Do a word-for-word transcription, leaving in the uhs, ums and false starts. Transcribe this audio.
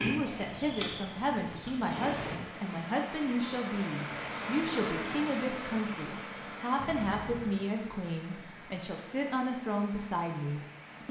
You were sent hither from heaven to be my husband, and my husband you shall be. You shall be king of this country, half and half with me as queen, and shall sit on a throne beside me.